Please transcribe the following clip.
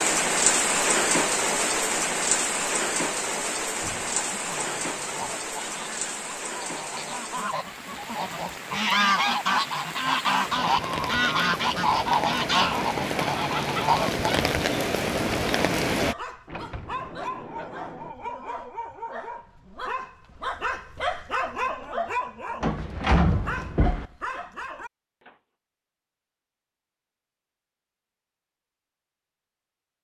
(no speech)